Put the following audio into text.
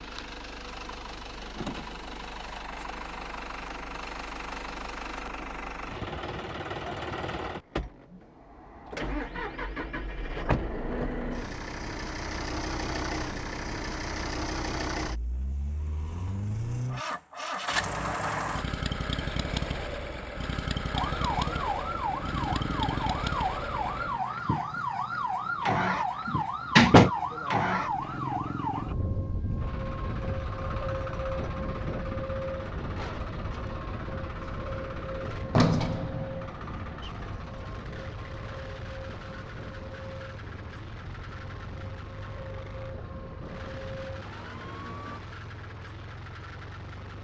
(no speech)